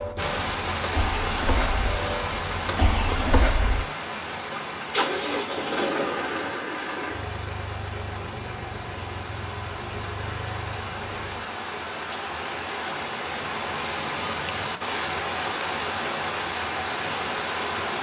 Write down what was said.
(no speech)